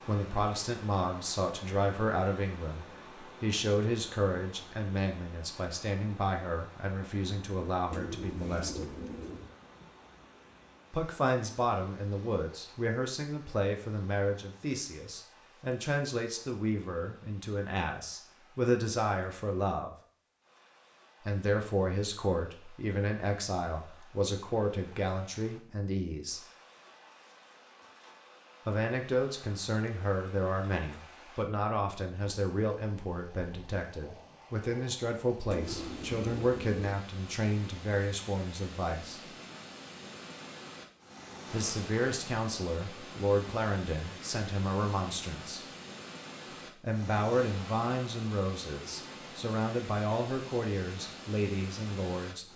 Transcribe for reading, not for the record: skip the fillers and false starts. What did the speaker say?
when the Protestant mobs sought to drive her out of England, he showed his courage and manliness by standing by her and refusing to allow her to be molested. Puck finds Bottom in the woods, rehearsing the play for the marriage of Theseus, and translates the weaver into an ass, with a desire for love. And therefore his court, even in exile, was a court of gallantry and ease. Of anecdotes concerning her there are many, but not often has their real import been detected. Within this dreadful place, children were kidnapped and trained to various forms of vice. His severest counselor, Lord Clarendon, sent him a remonstrance. Embowered in vines and roses, surrounded by all her courtiers, ladies, and lords,